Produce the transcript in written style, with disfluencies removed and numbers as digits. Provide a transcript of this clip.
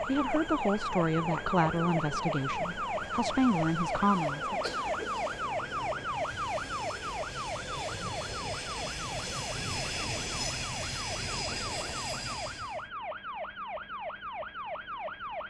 He had heard the whole story of that collateral investigation, how Spangler and his comrades